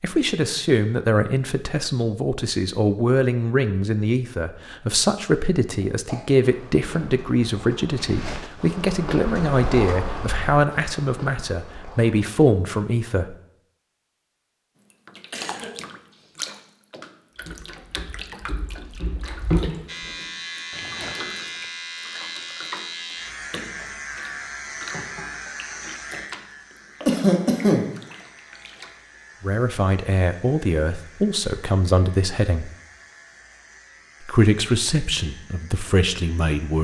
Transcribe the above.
If we should assume that there are infinitesimal vortices or whirling rings in the ether of such rapidity as to give it different degrees of rigidity, we can get a glimmering idea of how an atom of matter may be formed from ether. Rarefied air or the Earth also comes under this heading. Critics' reception of the freshly made world